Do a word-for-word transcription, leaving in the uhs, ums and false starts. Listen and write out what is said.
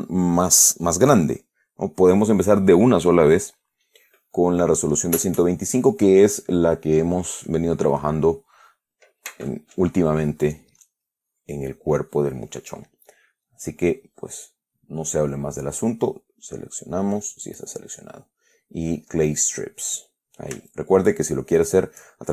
más, más grande, ¿no? Podemos empezar de una sola vez con la resolución de ciento veinticinco, que es la que hemos venido trabajando en, últimamente en el cuerpo del muchachón. Así que, pues, no se hable más del asunto. Seleccionamos, si está seleccionado. Y Clay Strips. Ahí. Recuerde que si lo quiere hacer a